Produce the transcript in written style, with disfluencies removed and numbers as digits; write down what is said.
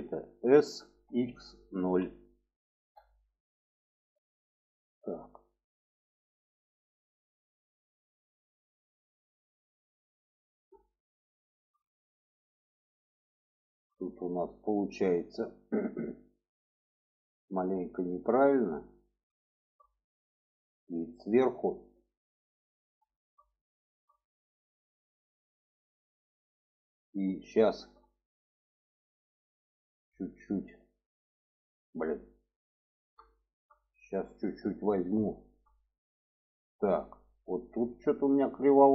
Это SX0. Так. Тут у нас получается маленько неправильно. И сверху и сейчас чуть-чуть, сейчас чуть-чуть возьму. Так, вот тут что-то у меня кривовато.